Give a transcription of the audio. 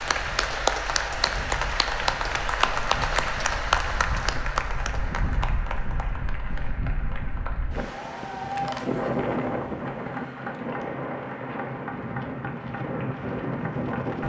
(no speech)